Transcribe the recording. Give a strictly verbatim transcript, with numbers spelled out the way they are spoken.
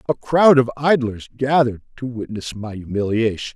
A crowd of idlers gathered to witness my humiliation.